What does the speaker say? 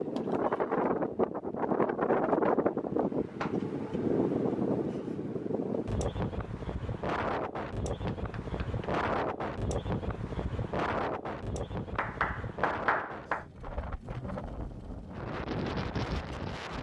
(no speech)